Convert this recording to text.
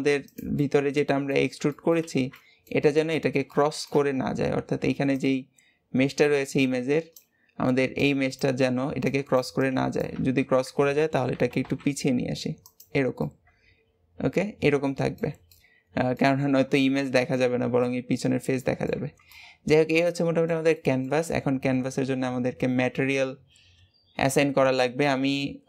আমাদের ভিতরে যেটা আমরা এক্সট্রুড করেছি এটা যেন এটাকে ক্রস করে না যায়, অর্থাৎ এইখানে যেই মেশটা রয়েছে ইমেজের আমাদের এই মেশটা যেন এটাকে ক্রস করে না যায়। যদি ক্রস করে যায় তাহলে এটাকে একটু পিছিয়ে নিয়ে আসি, এরকম। ওকে, এরকম থাকবে, কেননা নয়তো ইমেজ দেখা যাবে না, বরং এই পিছনের ফেস দেখা যাবে। যাই হোক, এই হচ্ছে মোটামুটি আমাদের ক্যানভাস। এখন ক্যানভাসের জন্য আমাদেরকে ম্যাটেরিয়াল অ্যাসাইন করা লাগবে। আমি